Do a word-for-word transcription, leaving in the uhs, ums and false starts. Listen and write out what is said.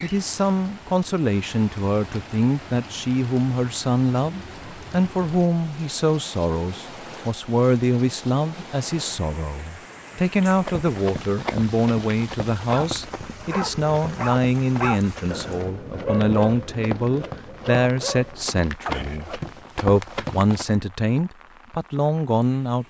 It is some consolation to her to think that she whom her son loved, and for whom he so sorrows, was worthy of his love as his sorrow. Taken out of the water and borne away to the house, it is now lying in the entrance hall upon a long table there set centrally. Cope, once entertained, but long gone out